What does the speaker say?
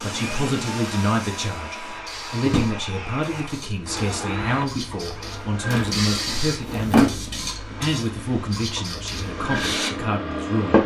but she positively denied the charge, alleging that she had parted with the king scarcely an hour before on terms of the most perfect amity, and with the full conviction that she had accomplished the cardinal's ruin.